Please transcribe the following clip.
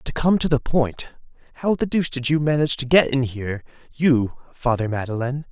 To come to the point, how the deuce did you manage to get in here, you, Father Madeleine?